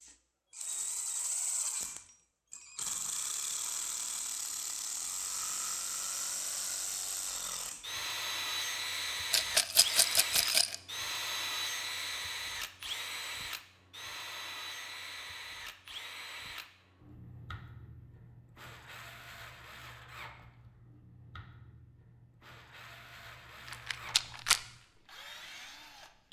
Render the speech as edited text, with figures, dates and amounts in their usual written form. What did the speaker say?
(no speech)